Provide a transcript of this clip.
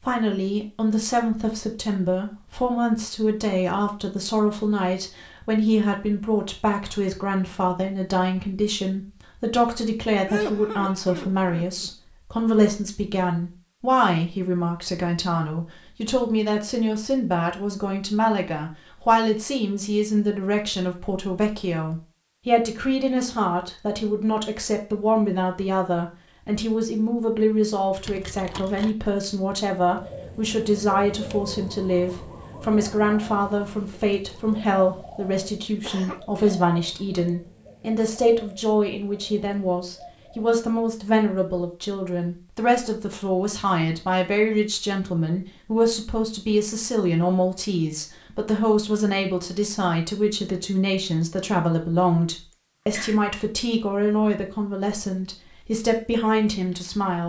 Finally, on the 7th of September, 4 months to a day after the sorrowful night when he had been brought back to his grandfather in a dying condition, the doctor declared that he would answer for Marius. Convalescence began. "Why," he remarked to Gaetano, "you told me that Signor Sindbad was going to Malaga, while it seems he is in the direction of Porto Vecchio." He had decreed in his heart that he would not accept the one without the other, and he was immovably resolved to exact of any person whatever who should desire to force him to live, from his grandfather, from fate, from hell, the restitution of his vanished Eden. In the state of joy in which he then was, he was the most venerable of children. The rest of the floor was hired by a very rich gentleman, who was supposed to be a Sicilian or Maltese, but the host was unable to decide to which of the two nations the traveller belonged. Lest he might fatigue or annoy the convalescent, he stepped behind him to smile.